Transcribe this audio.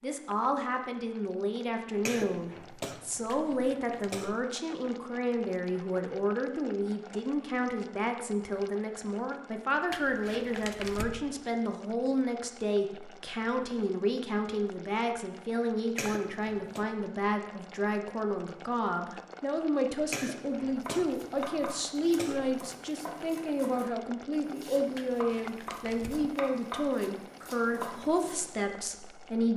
This all happened in the late afternoon. So late that the merchant in Cranberry who had ordered the wheat didn't count his bets until the next morning. My father heard later that the merchant spent the whole next day counting and recounting the bags and filling each one trying to find the bag of dried corn on the cob. Now that my tusk is ugly too, I can't sleep nights just thinking about how completely ugly I am, and I weep all the time. Her hoof steps, and he